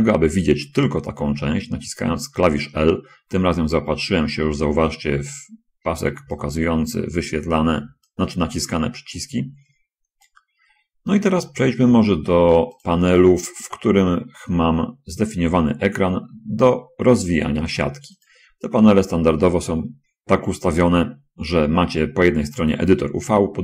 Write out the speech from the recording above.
Aby widzieć tylko taką część, naciskając klawisz L, tym razem zaopatrzyłem się już, zauważcie, w pasek pokazujący wyświetlane, znaczy naciskane przyciski. No i teraz przejdźmy może do panelów, w którym mam zdefiniowany ekran do rozwijania siatki. Te panele standardowo są tak ustawione, że macie po jednej stronie edytor UV, po